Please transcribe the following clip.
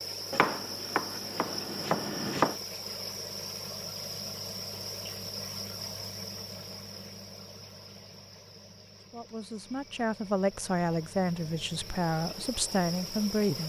What was as much out of Alexei Alexandrovich's power as abstaining from breathing.